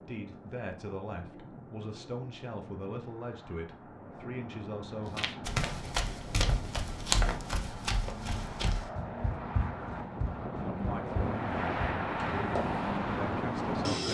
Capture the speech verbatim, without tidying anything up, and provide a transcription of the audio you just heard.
Indeed, there to the left was a stone shelf with a little ledge to it, three inches or so high.